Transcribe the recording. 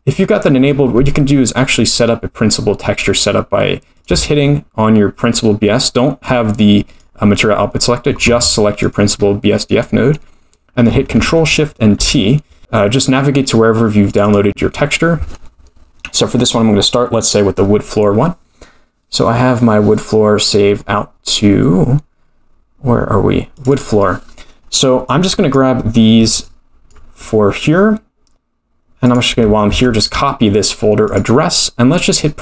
If you've got that enabled, what you can do is actually set up a printable texture setup by just hitting on your printable BS. Don't have the material output selected, just select your printable BSDF node, and then hit Control-Shift and T. Just navigate to wherever you've downloaded your texture. So for this one, I'm going to start, let's say, with the wood floor one. So I have my wood floor saved out to, where are we? Wood floor. So I'm just going to grab these for here. And I'm just going to, while I'm here, just copy this folder address, and let's just hit